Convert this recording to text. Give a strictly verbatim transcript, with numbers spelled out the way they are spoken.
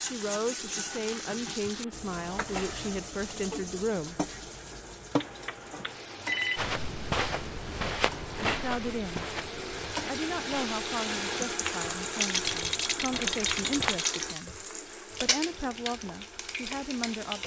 She rose with the same unchanging smile with which she had first entered the room. Crowded in. I do not know how far he was justified in saying so. Conversation interested him. But Anna Pavlovna, who had him under observation,